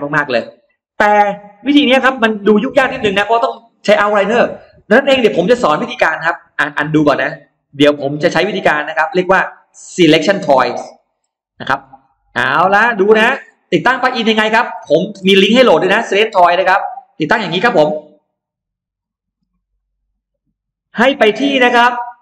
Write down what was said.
มากๆเลยแต่วิธีนี้ครับมันดูยุ่งยากนิดนึงนะเพราะต้องใช้เอาท์ไลเนอร์ดังนั้นเองเดี๋ยวผมจะสอนวิธีการครับอ่านดูก่อนนะเดี๋ยวผมจะใช้วิธีการนะครับเรียกว่า selection choice นะครับเอาละดูนะติดตั้งปลั๊กอินยังไงครับผมมีลิงก์ให้โหลดด้วยนะ selection choice นะครับติดตั้งอย่างนี้ครับผมให้ไปที่นะครับ